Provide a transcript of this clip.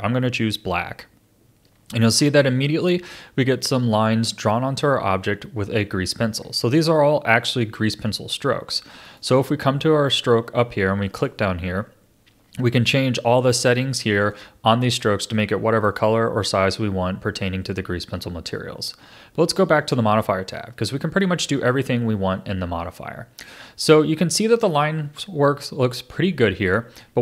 I'm going to choose black. And you'll see that immediately we get some lines drawn onto our object with a grease pencil. So these are all actually grease pencil strokes. So if we come to our stroke up here and we click down here, we can change all the settings here on these strokes to make it whatever color or size we want pertaining to the grease pencil materials. But let's go back to the modifier tab because we can pretty much do everything we want in the modifier. So you can see that the line work looks pretty good here, but